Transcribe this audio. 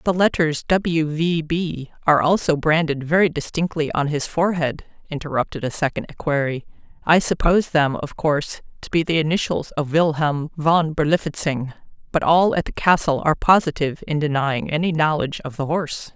The letters WVB are also branded very distinctly on his forehead, interrupted a second equerry. I suppose them, of course, to be the initials of Wilhelm von Berlifitzing, but all at the castle are positive in denying any knowledge of the horse.